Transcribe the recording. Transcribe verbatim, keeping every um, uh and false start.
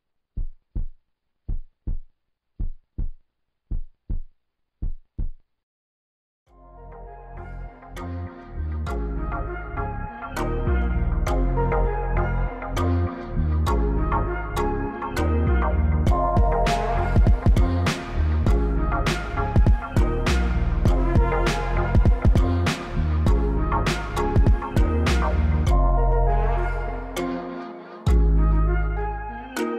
(no speech)